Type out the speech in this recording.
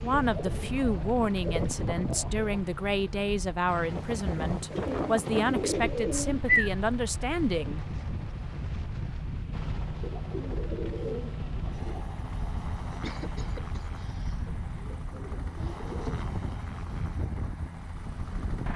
One of the few warning incidents during the grey days of our imprisonment was the unexpected sympathy and understanding.